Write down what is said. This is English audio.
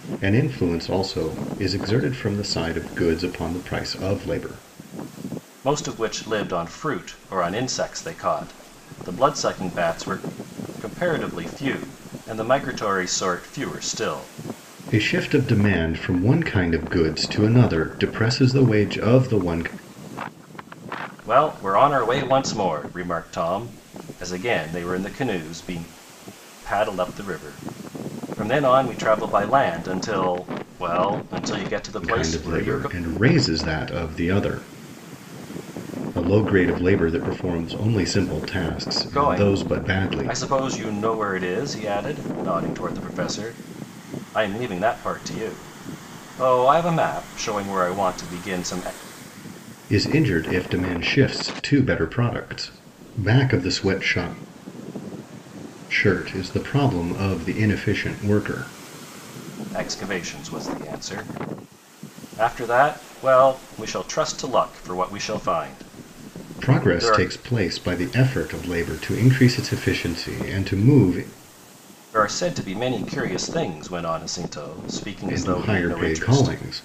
An influence also is exerted from the side of goods upon the price of labor, most of which lived on fruit or on insects they caught. The blood-sucking bats were comparatively few, and the migratory sort fewer still. A shift of demand from one kind of goods to another depresses the wage of the one. "Well, we're on our way once more," remarked Tom, as again they were in the canoes being paddled up the river. "From then on we travel by land until you get to the place where you're and raises that of the other. A low grade of labor that performs only simple tasks, and those but badly." "I suppose you know where it is," he added, nodding toward the professor. "I am leaving that part to you." "Oh, I have a map showing where I want to begin some..." Is injured if demand shifts to better products. Back of the sweatshop shirt is the problem of the inefficient worker. "Excavations," was the answer. "After that, well, we shall trust to luck for what we shall find." Progress takes place by the effort of labor to increase its efficiency and to move. "There are said to be many curious things," went on Jacinto, speaking as though he had no interest. Higher paid callings.